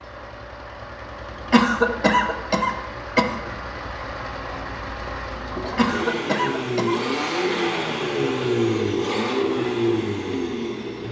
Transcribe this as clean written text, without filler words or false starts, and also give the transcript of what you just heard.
(no speech)